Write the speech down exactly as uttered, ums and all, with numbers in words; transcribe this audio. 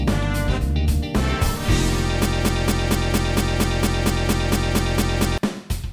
(no speech)